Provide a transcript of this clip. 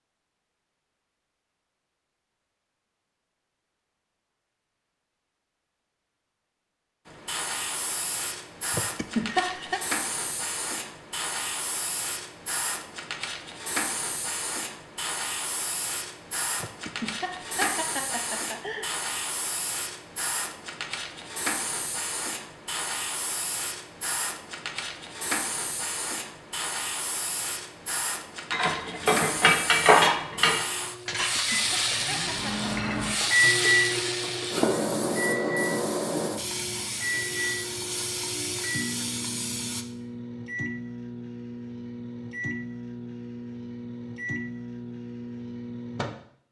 (no speech)